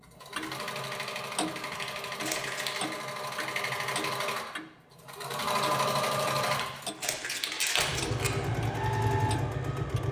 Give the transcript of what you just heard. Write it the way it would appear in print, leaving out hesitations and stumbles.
(no speech)